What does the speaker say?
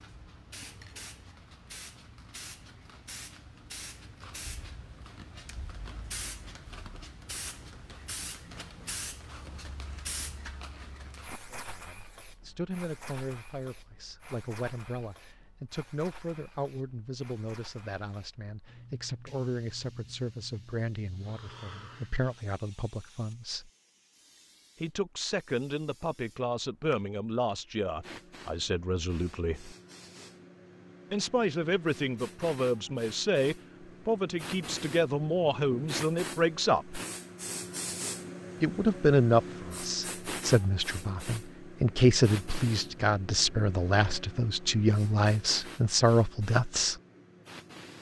Stood him in a corner of the fireplace, like a wet umbrella, and took no further outward and visible notice of that honest man, except ordering a separate service of brandy and water for him, apparently out of the public funds. "He took second in the puppy class at Birmingham last year," I said resolutely. "In spite of everything the Proverbs may say, poverty keeps together more homes than it breaks up." "It would have been enough for us," said Mr. Boffin, "in case it had pleased God to spare the last of those 2 young lives and sorrowful deaths."